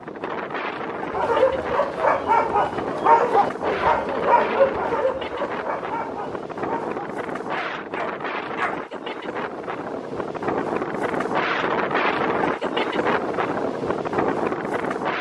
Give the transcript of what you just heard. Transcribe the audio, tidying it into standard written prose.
(no speech)